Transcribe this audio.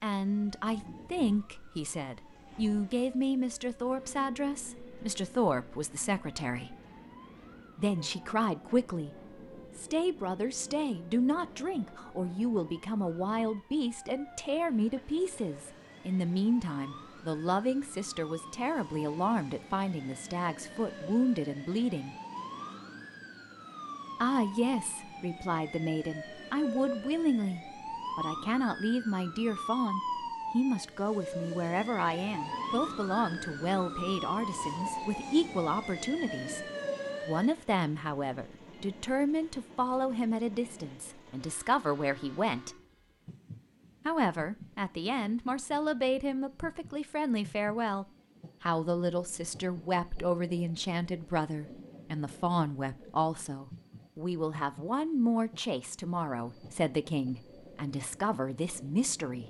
"And I think," he said, "you gave me Mr. Thorpe's address?" Mr. Thorpe was the secretary. Then she cried quickly, "Stay, brother, stay. Do not drink, or you will become a wild beast and tear me to pieces." In the meantime, the loving sister was terribly alarmed at finding the stag's foot wounded and bleeding. "Ah, yes," replied the maiden, "I would willingly, but I cannot leave my dear fawn. He must go with me wherever I am." Both belonged to well-paid artisans with equal opportunities. One of them, however, determined to follow him at a distance and discover where he went. However, at the end, Marcella bade him a perfectly friendly farewell. How the little sister wept over the enchanted brother, and the fawn wept also. "We will have one more chase tomorrow," said the king, "and discover this mystery."